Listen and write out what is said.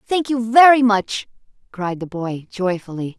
Thank you very much," cried the boy joyfully.